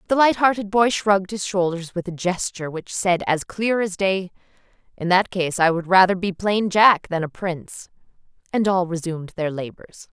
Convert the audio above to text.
The light-hearted boy shrugged his shoulders with a gesture which said as clear as day, "In that case I would rather be plain Jack than a prince," and all resumed their labors.